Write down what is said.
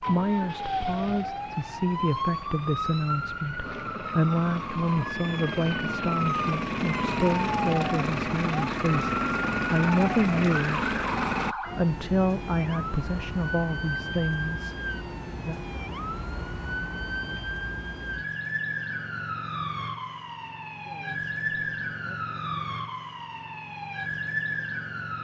Myers paused to see the effect of this announcement, and laughed when he saw the blank astonishment which stole over his hearers' faces. "I never knew, until I had possession of all these things, that